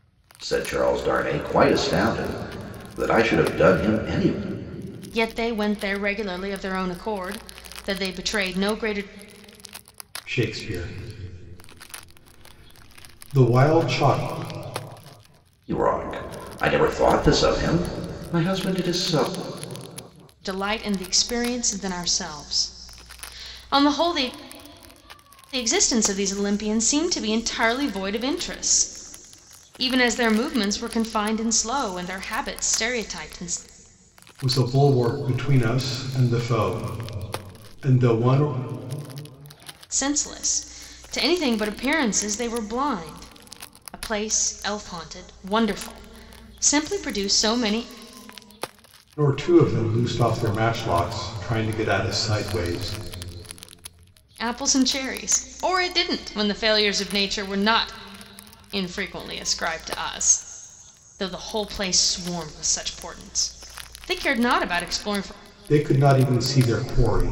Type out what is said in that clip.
said Charles Darnay, quite astounded that I should have done him any. Yet they went there regularly of their own accord, that they betrayed no greater... Shakespeare. The Wild Child. Wrong. I never thought this of him. My husband did his so. Delight in the experience than ourselves. On the whole, the existence of these Olympians seemed to be entirely void of interest, even as their movements were confined and slow, and their habits stereotyped and... was a bulwark between us and the foe, and though one... senseless. To anything but appearances they were blind. A place, elf-haunted, wonderful, simply produced so many... Nor two of them loosed off their matchlocks, trying to get at us sideways. Apples and cherries. Or it didn't, when the failures of nature were not infrequently ascribed to us, though the whole place swarmed with such portents. They cared not about exploring for... They could not even see their quarry.